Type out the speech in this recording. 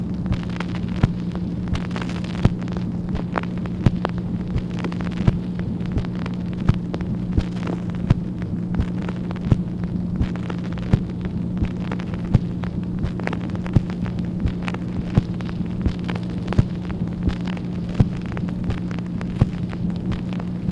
(no speech)